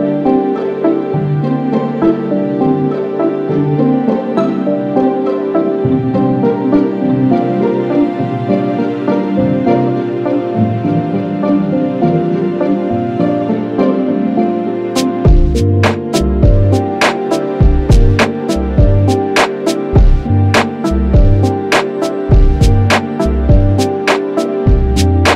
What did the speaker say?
(no speech)